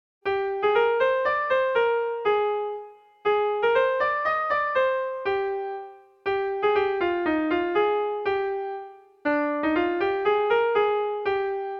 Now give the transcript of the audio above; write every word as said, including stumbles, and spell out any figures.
(no speech)